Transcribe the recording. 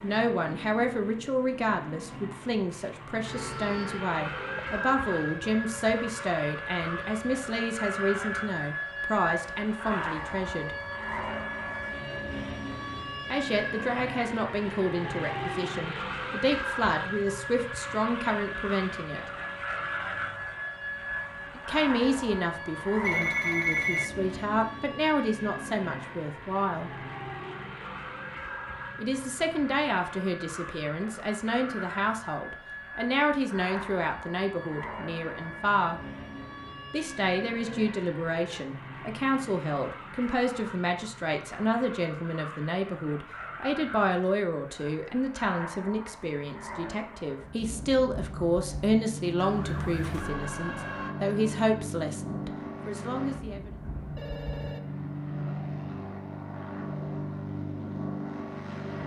No one, however rich or regardless, would fling such precious stones away. Above all, gems so bestowed and, as Miss Lees has reason to know, prized and fondly treasured. As yet, the drag has not been called into requisition, the deep flood with a swift, strong current preventing it. It came easy enough before the interview with his sweetheart, but now it is not so much worthwhile. It is the second day after her disappearance, as known to the household, and now it is known throughout the neighbourhood, near and far. This day there is due deliberation, a council held, composed of the magistrates and other gentlemen of the neighbourhood, aided by a lawyer or two and the talents of an experienced detective. He still, of course, earnestly longed to prove his innocence, though his hopes lessened, for as long as the evidence...